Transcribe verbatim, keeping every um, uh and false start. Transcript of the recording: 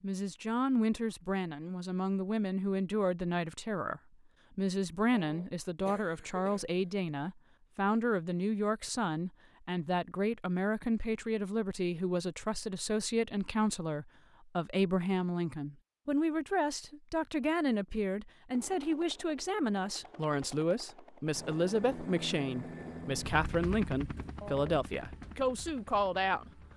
Missus John Winters Brannan was among the women who endured the Night of Terror. Missus Brannan is the daughter of Charles A. Dana, founder of the New York Sun, and that great American patriot of liberty who was a trusted associate and counselor of Abraham Lincoln. When we were dressed, Doctor Gannon appeared and said he wished to examine us. Lawrence Lewis, Miss Elizabeth McShane, Miss Catherine Lincoln, Philadelphia. Kosu called out,